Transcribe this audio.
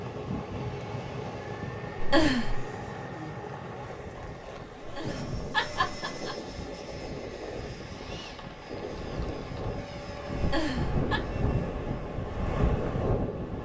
(no speech)